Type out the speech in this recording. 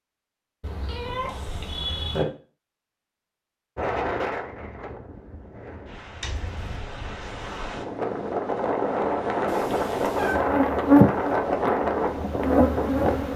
(no speech)